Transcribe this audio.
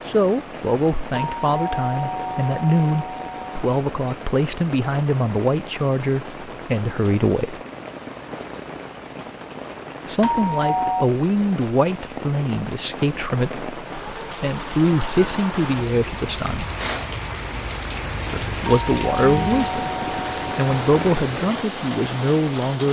So Bobo thanked Father Time, and at noon, 12 o'clock placed him behind him on the white charger and hurried away. Something like a winged white flame escaped from it and flew hissing through the air to the sun. It was the water of wisdom, and when Bobo had drunk it, he was no longer